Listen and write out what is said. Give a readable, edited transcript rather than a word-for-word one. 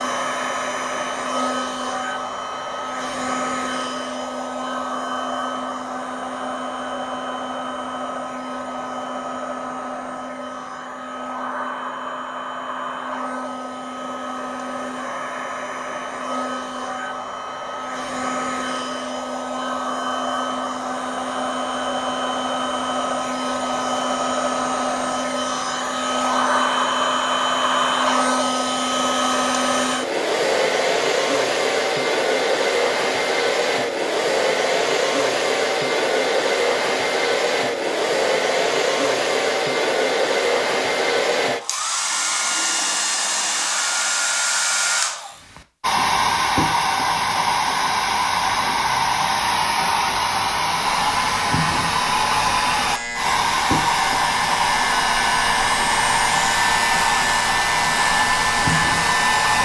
(no speech)